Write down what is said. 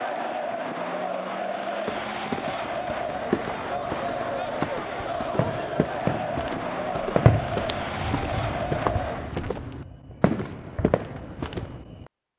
(no speech)